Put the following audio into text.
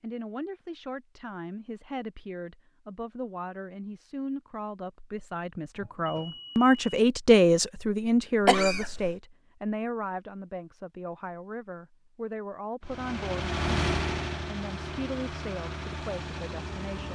and in a wonderfully short time his head appeared above the water, and he soon crawled up beside Mr. Crow. A march of 8 days through the interior of the state, and they arrived on the banks of the Ohio River, where they were all put on board and then speedily sailed to the place of their destination.